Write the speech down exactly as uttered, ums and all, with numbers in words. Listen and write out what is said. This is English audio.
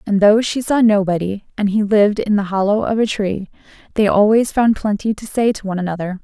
And though she saw nobody, and he lived in the hollow of a tree, they always found plenty to say to one another.